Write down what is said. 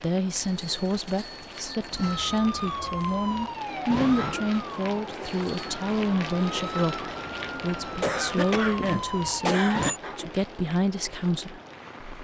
There he sent his horse back, slept in a shanty till morning, and then the train crawled through a towering bunch of rock, with its back slowly into a sea, to get behind his counter.